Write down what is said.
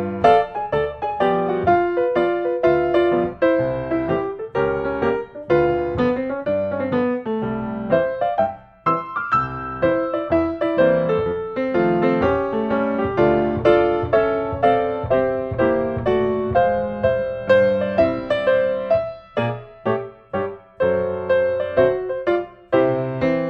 (no speech)